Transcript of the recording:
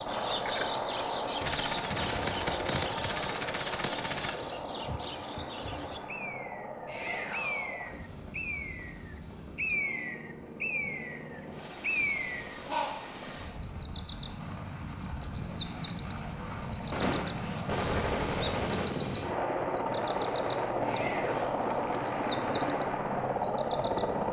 (no speech)